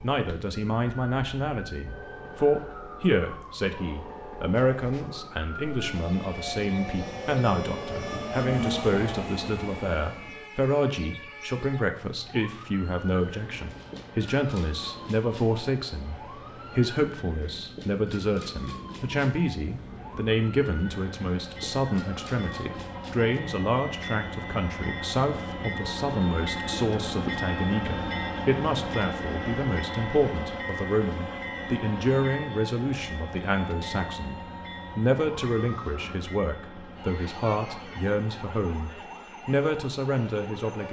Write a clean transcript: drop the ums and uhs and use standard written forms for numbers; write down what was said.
Neither does he mind my nationality. For, here, said he, Americans and Englishmen are the same people. And now, doctor, having disposed of this little affair, Ferragi shall bring breakfast, if you have no objection. His gentleness never forsakes him. His hopefulness never deserts him. The Chambezi, the name given to its most southern extremity, drains a large tract of country south of the southernmost source of the Tanganyika. It must therefore be the most important of the Roman, the enduring resolution of the Anglo-Saxon, never to relinquish his work, though his heart yearns for home, never to surrender his obligation.